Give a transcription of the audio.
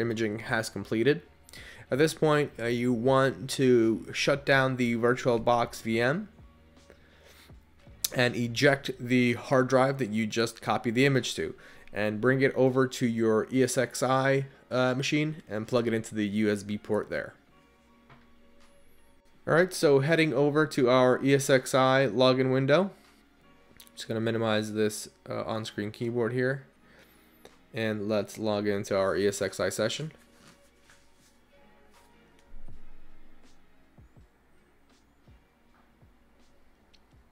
imaging has completed. At this point, you want to shut down the VirtualBox VM and eject the hard drive that you just copied the image to, and bring it over to your ESXi machine and plug it into the USB port there. Alright, so heading over to our ESXi login window, just going to minimize this on-screen keyboard here, and let's log into our ESXi session.